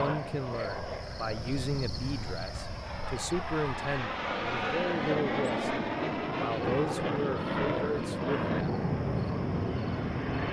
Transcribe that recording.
One can learn by using a bead dress to superintend them with very little risk, while those who were favorites with them